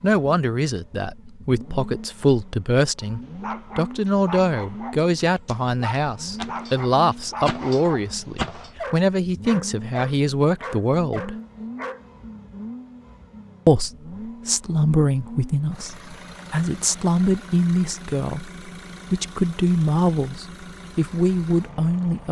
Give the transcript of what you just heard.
No wonder is it that, with pockets full to bursting, Dr. Nordau goes out behind the house and laughs uproariously whenever he thinks of how he has worked the world. Force slumbering within us, as it slumbered in this girl, which could do marvels if we would only